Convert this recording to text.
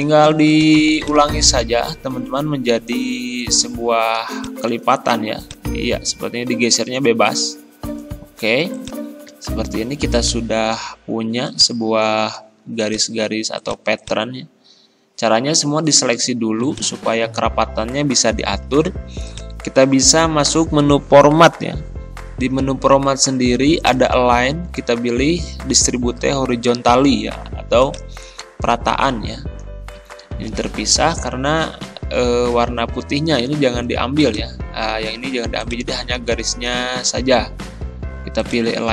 Tinggal diulangi saja teman-teman menjadi sebuah kelipatan ya. Iya, sepertinya digesernya bebas. Oke, seperti ini kita sudah punya sebuah garis-garis atau pattern ya. Caranya semua diseleksi dulu supaya kerapatannya bisa diatur. Kita bisa masuk menu format ya. Di menu format sendiri ada align, kita pilih distribute horizontally ya, atau perataan ya. Ini terpisah karena warna putihnya ini jangan diambil ya. Yang ini jangan diambil, jadi hanya garisnya saja. Kita pilih align.